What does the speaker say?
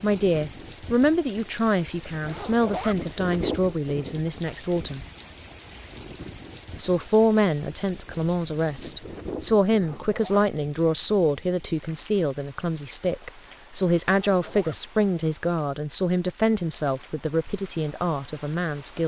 My dear, remember that you try, if you can, smell the scent of dying strawberry leaves in this next autumn. Saw 4 men attempt Clement's arrest. Saw him, quick as lightning, draw a sword hitherto concealed in a clumsy stick. Saw his agile figure spring to his guard, and saw him defend himself with the rapidity and art of a man skilled